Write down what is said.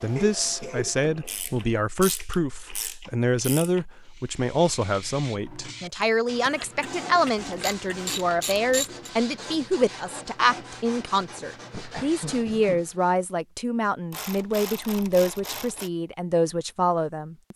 Then this, I said, will be our first proof, and there is another which may also have some weight. An entirely unexpected element has entered into our affairs, and it behooveth us to act in concert. These 2 years rise like 2 mountains midway between those which precede and those which follow them.